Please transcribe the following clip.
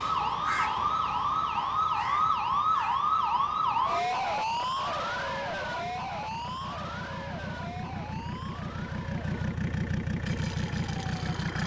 (no speech)